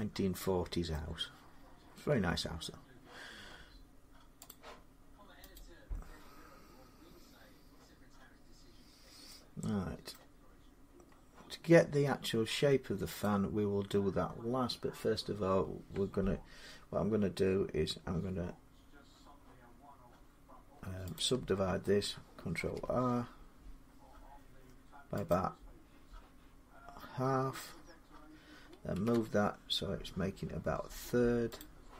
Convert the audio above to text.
1940s house. It's a very nice house though. Right. To get the actual shape of the fan, we will do that last. But first of all, what I'm gonna do is I'm gonna subdivide this. Control R by about half. Then move that so it's making about a third.